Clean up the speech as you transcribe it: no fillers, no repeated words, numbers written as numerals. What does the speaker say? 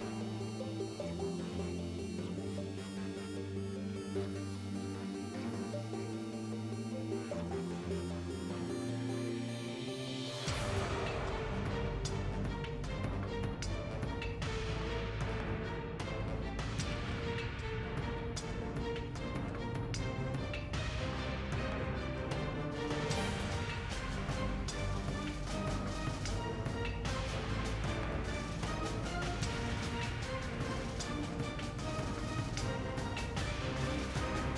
(no speech)